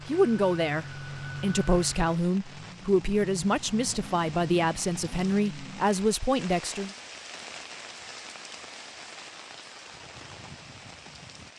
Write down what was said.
You wouldn't go there, interposed Calhoun, who appeared as much mystified by the absence of Henry as was Poindexter.